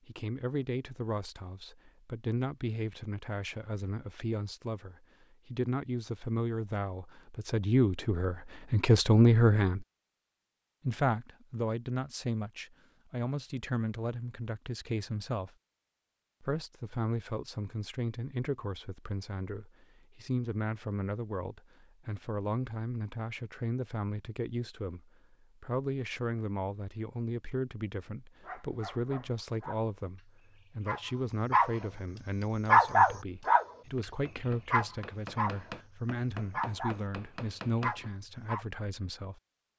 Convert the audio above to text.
He came every day to the Rostóvs', but did not behave to Natásha as an affianced lover. He did not use the familiar thou, but said you to her and kissed only her hand. In fact, though I did not say much, I almost determined to let him conduct his case himself. First, the family felt some constraint in intercourse with Prince Andrew. He seemed a man from another world, and for a long time Natásha trained the family to get used to him, proudly assuring them all that he only appeared to be different, but was really just like all of them, and that she was not afraid of him and no one else ought to be. It was quite characteristic of its owner, for Manton, as we learned, missed no chance to advertise himself.